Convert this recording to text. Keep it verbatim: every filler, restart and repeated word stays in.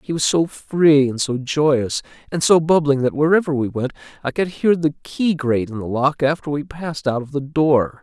He was so free and so joyous and so bubbling that wherever we went, I could hear the key grate in the lock after we passed out of the door.